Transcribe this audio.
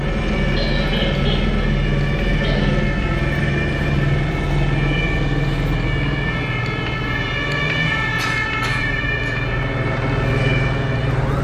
(no speech)